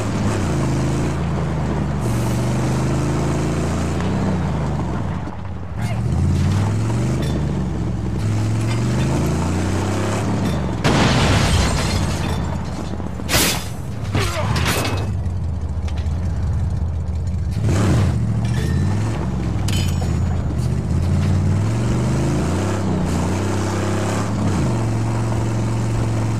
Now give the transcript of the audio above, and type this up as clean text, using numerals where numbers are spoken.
(no speech)